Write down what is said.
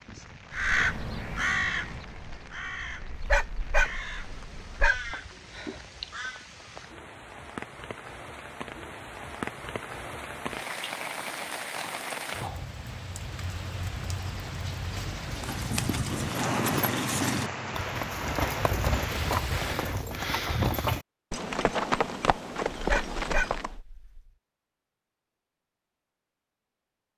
(no speech)